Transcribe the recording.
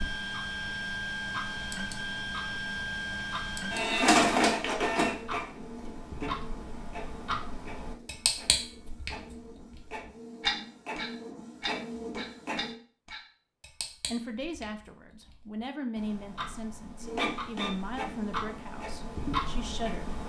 And for days afterwards, whenever Minnie met The Simpsons, even a mile from the brick house, she shuddered